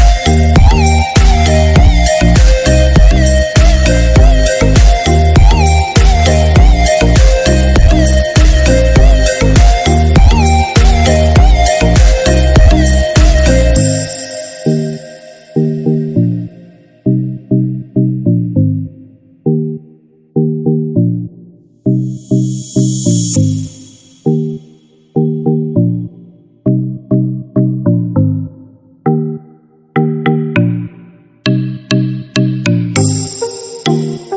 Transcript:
(no speech)